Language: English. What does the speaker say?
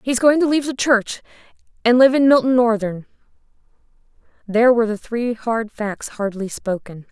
He's going to leave the church and live in Milton Northern." There were the 3 hard facts hardly spoken.